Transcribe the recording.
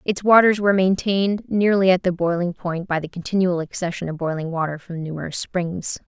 Its waters were maintained nearly at the boiling point by the continual accession of boiling water from numerous springs.